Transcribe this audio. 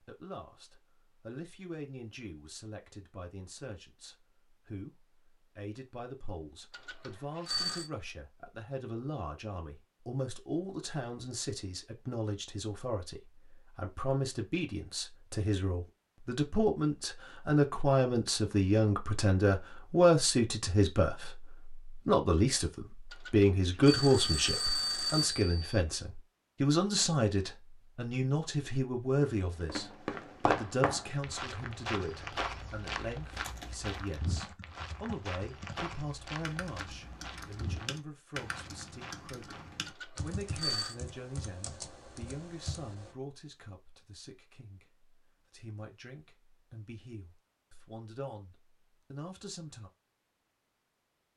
At last, a Lithuanian Jew was selected by the insurgents, who, aided by the Poles, advanced into Russia at the head of a large army. Almost all the towns and cities acknowledged his authority and promised obedience to his rule. The deportment and acquirements of the young pretender were suited to his birth, not the least of them being his good horsemanship and skill in fencing. He was undecided and knew not if he were worthy of this, but the doves counselled him to do it, and at length he said yes. On the way he passed by a marsh in which a number of frogs were still croaking. When they came to their journey's end, the youngest son brought his cup to the sick king, that he might drink and be healed. Wandered on, and after some time